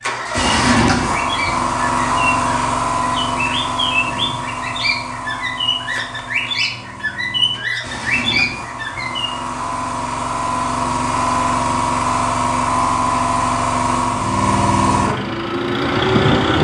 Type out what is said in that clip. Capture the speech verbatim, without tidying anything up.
(no speech)